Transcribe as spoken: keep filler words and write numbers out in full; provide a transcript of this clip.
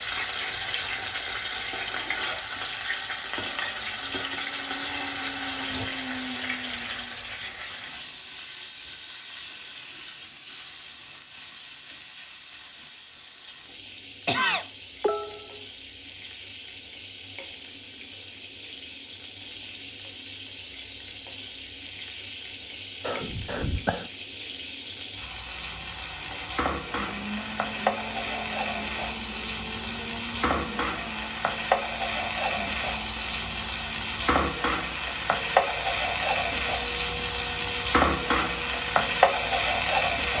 (no speech)